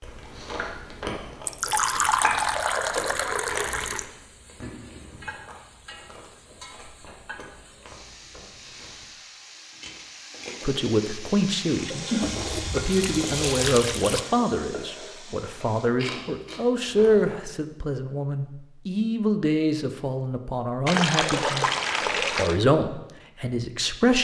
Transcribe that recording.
Puts it with quaint seriousness, appear to be unaware of what a father is. What a father is worth. "Oh, sir," said the pleasant woman, "evil days have fallen upon our unhappy king," or his own, and his expression